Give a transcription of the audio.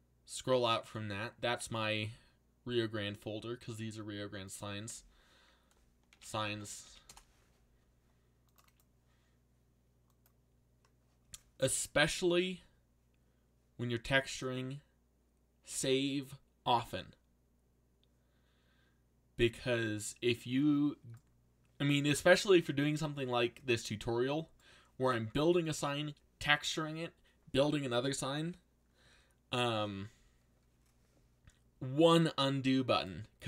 Scroll out from that. That's my Rio Grande folder, because these are Rio Grande signs. Especially when you're texturing, save often. Because if you, especially if you're doing something like this tutorial, where I'm building a sign, texturing it, building another sign, one undo button